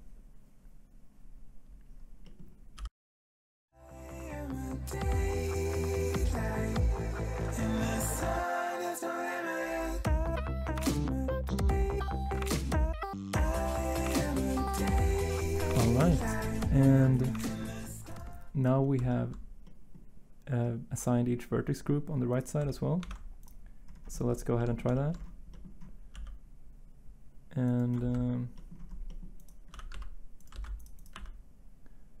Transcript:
Alright, and now we have assigned each vertex group on the right side as well. So let's go ahead and try that. And